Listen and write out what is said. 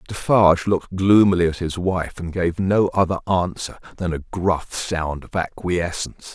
Defarge looked gloomily at his wife and gave no other answer than a gruff sound of acquiescence.